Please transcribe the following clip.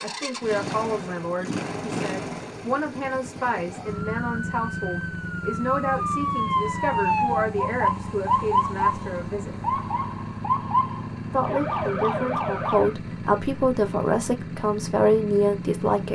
I think we are followed, my lord, he said. One of Hannah's spies in Manon's household is no doubt seeking to discover who are the Arabs who have paid his master a visit. Thoughtful, indifferent, or cold, our people, the thoracic, comes very near disliking.